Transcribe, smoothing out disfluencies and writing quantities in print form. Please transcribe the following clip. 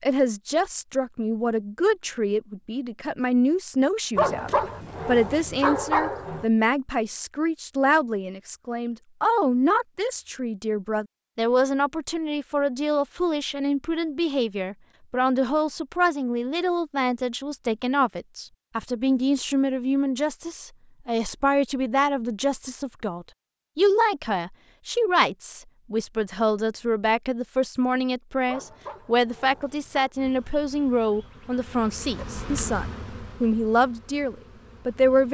It has just struck me what a good tree it would be to cut my new snowshoes out of." But at this answer the Magpie screeched loudly and exclaimed, "Oh, not this tree, dear brother!" There was an opportunity for a deal of foolish and imprudent behavior, but on the whole surprisingly little advantage was taken of it. "After being the instrument of human justice, I aspire to be that of the justice of God." "You like her. She writes," whispered Huldah to Rebecca the first morning at prayers, where the faculty sat in an opposing row on the front seats. The son, whom he loved dearly, but there were